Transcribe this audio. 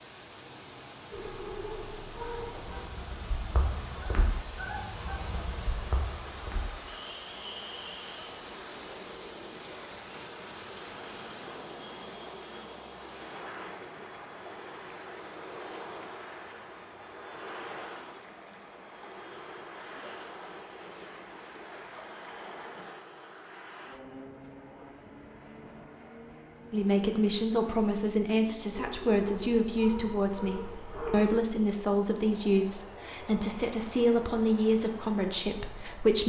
You make admissions or promises in answer to such words as you have used towards me, noblest in the souls of these youths, and to set a seal upon the years of comradeship which